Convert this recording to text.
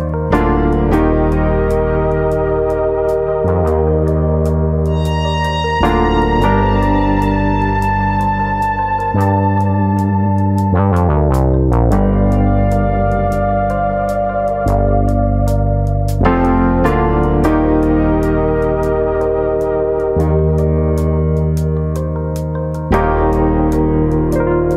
(no speech)